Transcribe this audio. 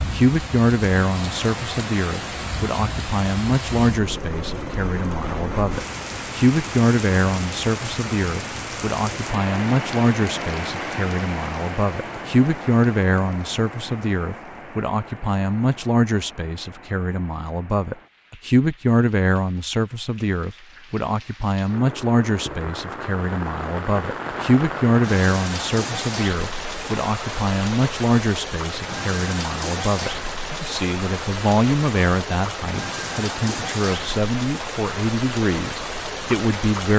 cubic yard of air on the surface of the Earth would occupy a much larger space if carried a mile above it. Cubic yard of air on the surface of the Earth would occupy a much larger space if carried a mile above it. Cubic yard of air on the surface of the Earth would occupy a much larger space if carried a mile above it. A cubic yard of air on the surface of the Earth would occupy a much larger space if carried a mile above it. A cubic yard of air on the surface of the Earth would occupy a much larger space if carried a mile above it. You see that if the volume of air at that height had a temperature of 70 or 80 degrees, it would be very